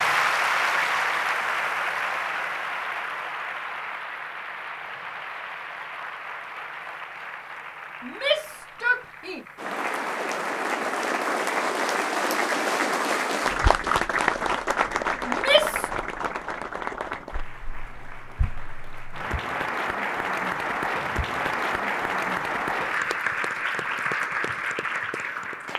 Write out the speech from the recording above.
Mr. P.